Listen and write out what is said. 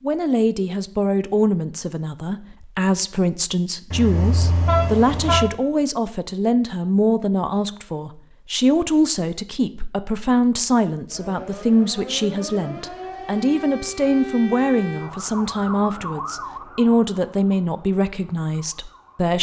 When a lady has borrowed ornaments of another, as for instance jewels, the latter should always offer to lend her more than are asked for. She ought also to keep a profound silence about the things which she has lent, and even abstain from wearing them for some time afterwards, in order that they may not be recognised.